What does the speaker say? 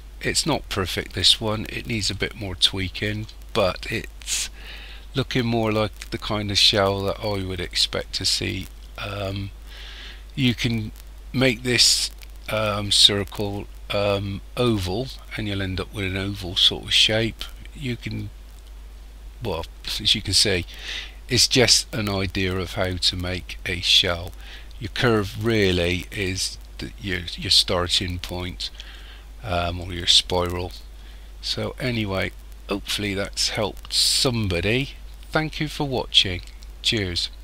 It's not perfect, this one. It needs a bit more tweaking, but it's looking more like the kind of shell that I would expect to see. You can make this circle oval, and you'll end up with an oval sort of shape. You can, well, as you can see, it's just an idea of how to make a shell. Your curve really is your starting point, or your spiral. So anyway, hopefully that's helped somebody. Thank you for watching. Cheers.